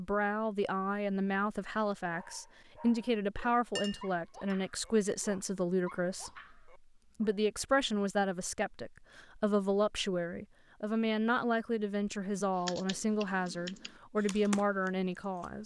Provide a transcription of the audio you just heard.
brow, the eye, and the mouth of Halifax indicated a powerful intellect and an exquisite sense of the ludicrous. But the expression was that of a skeptic, of a voluptuary, of a man not likely to venture his all on a single hazard, or to be a martyr in any cause.